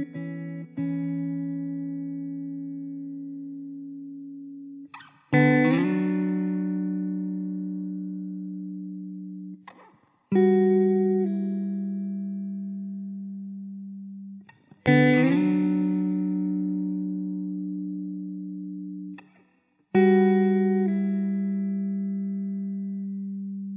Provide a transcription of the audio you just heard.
(no speech)